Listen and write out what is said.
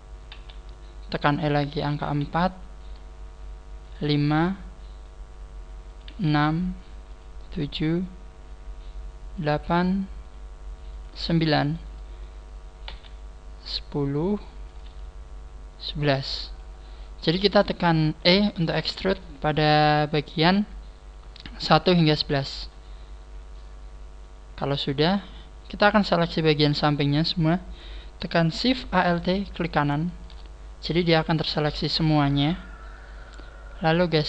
tekan E lagi, angka 4, 5, 6, 7, 8, 9, 10, 11. Jadi kita tekan E untuk extrude pada bagian 1 hingga 11. Kalau sudah, kita akan seleksi bagian sampingnya semua, tekan Shift Alt, klik kanan. Jadi dia akan terseleksi semuanya. Lalu